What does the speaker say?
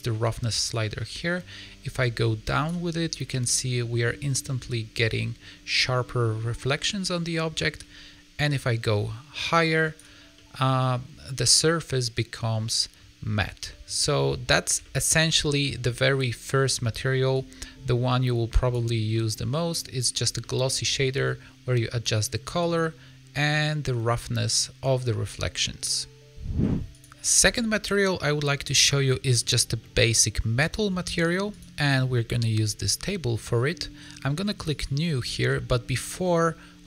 the roughness slider here. If I go down with it, you can see we are instantly getting sharper reflections on the object. And if I go higher, the surface becomes matte. So that's essentially the very first material. The one you will probably use the most is just a glossy shader where you adjust the color and the roughness of the reflections. Second material I would like to show you is just a basic metal material, and we're going to use this table for it. I'm going to click new here, but before